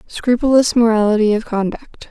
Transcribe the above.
Scrupulous morality of conduct.